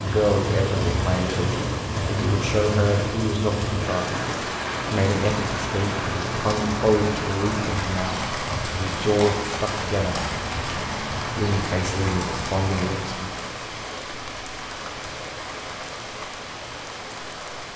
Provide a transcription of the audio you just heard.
girl was ever playing to. He would show her he was looking for, made an effort to speak, hung over to the roof of his mouth, his jaws stuck together. Lily faced Lily with responding lips.